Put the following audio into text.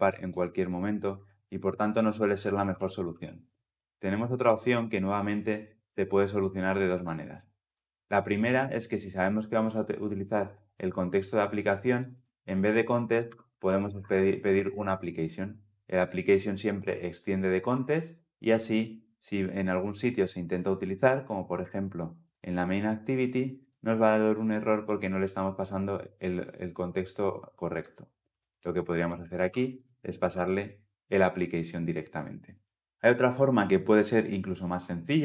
par en cualquier momento y por tanto no suele ser la mejor solución. Tenemos otra opción que nuevamente se puede solucionar de dos maneras. La primera es que si sabemos que vamos a utilizar el contexto de aplicación, en vez de contest podemos pedir una application. El application siempre extiende de contest y así, si en algún sitio se intenta utilizar, como por ejemplo en la main activity, nos va a dar un error porque no le estamos pasando el contexto correcto. Lo que podríamos hacer aquí es pasarle el application directamente. Hay otra forma que puede ser incluso más sencilla.